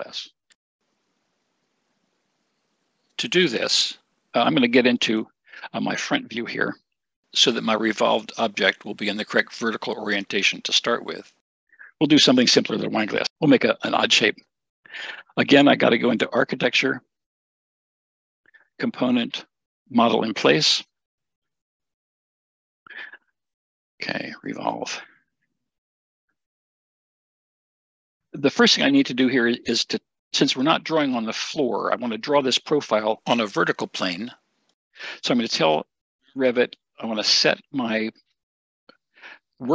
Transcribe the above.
class. To do this, I'm going to get into my front view here so that my revolved object will be in the correct vertical orientation to start with. We'll do something simpler than a wine glass. We'll make an odd shape. Again, I got to go into Architecture, Component, Model in Place. Okay, revolve. The first thing I need to do here is to, since we're not drawing on the floor, I want to draw this profile on a vertical plane. So I'm going to tell Revit I want to set my